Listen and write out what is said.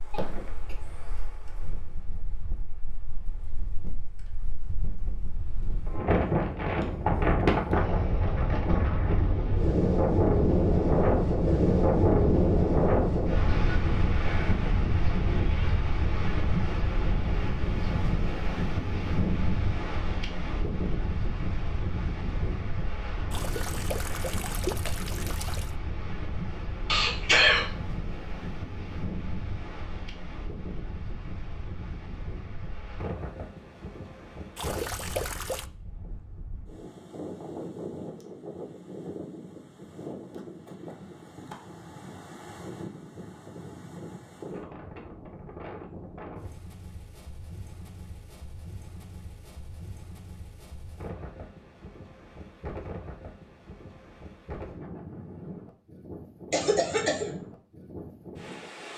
(no speech)